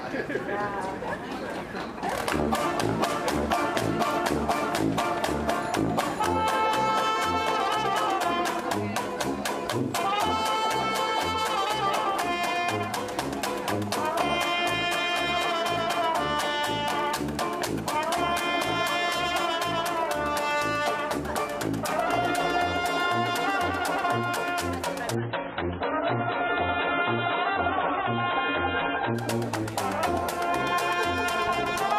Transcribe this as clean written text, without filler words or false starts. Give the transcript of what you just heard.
(no speech)